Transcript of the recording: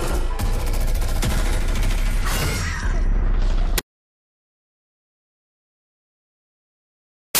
(no speech)